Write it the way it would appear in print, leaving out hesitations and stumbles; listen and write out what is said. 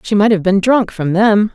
She might have been drunk from them.